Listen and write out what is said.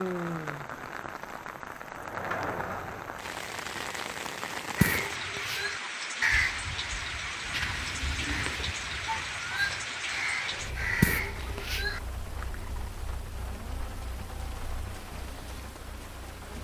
(no speech)